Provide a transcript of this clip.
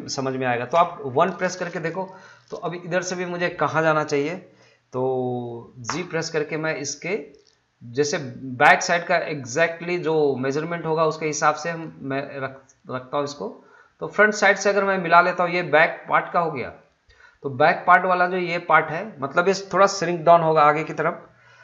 समझ में आएगा। तो आप 1 प्रेस करके देखो। तो अभी इधर से भी मुझे कहाँ जाना चाहिए, तो G प्रेस करके मैं इसके जैसे बैक साइड का एग्जैक्टली जो मेजरमेंट होगा उसके हिसाब से मैं रखता हूँ इसको। तो फ्रंट साइड से अगर मैं मिला लेता हूँ, ये बैक पार्ट का हो गया। तो बैक पार्ट वाला जो ये पार्ट है, मतलब ये थोड़ा श्रिंक डाउन होगा आगे की तरफ।